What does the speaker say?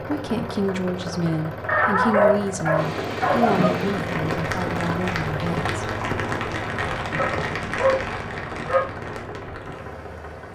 Why can't King George's men and King Louis's men do all they want to fight down over their heads?